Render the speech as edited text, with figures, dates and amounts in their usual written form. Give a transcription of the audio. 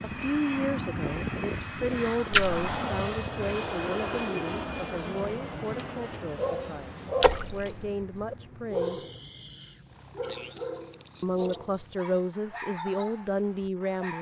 A few years ago, this pretty old rose found its way to one of the meetings of the Royal Horticultural Society, where it gained much praise. Among the cluster roses is the old Dundee Rambler.